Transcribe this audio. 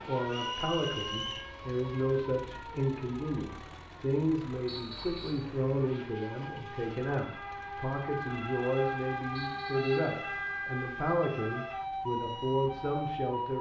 For a pelican, there is no such inconvenience. Things may be quickly thrown into them or taken out. Pockets and drawers may be fitted up, and the pelican, with afford some shelter